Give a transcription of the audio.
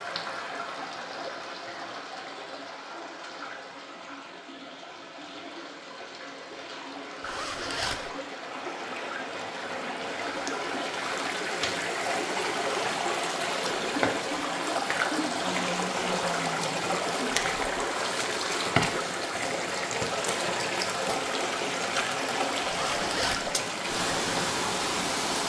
(no speech)